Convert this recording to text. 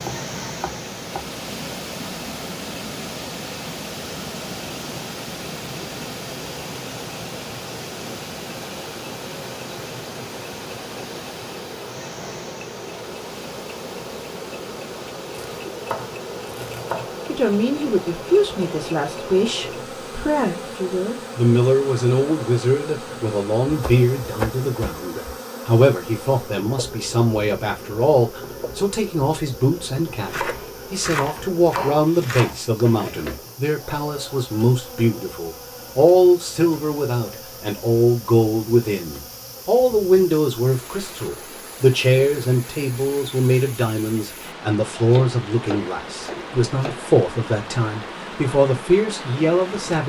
You don't mean he would refuse me this last wish? Pray, if you will. The miller was an old wizard with a long beard down to the ground. However, he thought there must be some way up after all, so taking off his boots and cap, he set off to walk round the base of the mountain. Their palace was most beautiful, all silver without and all gold within. All the windows were of crystal, the chairs and tables were made of diamonds, and the floors of looking glass. It was not a fourth of that time before the fierce yell of the savage